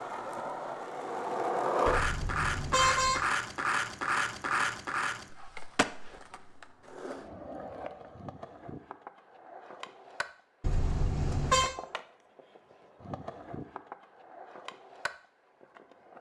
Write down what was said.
(no speech)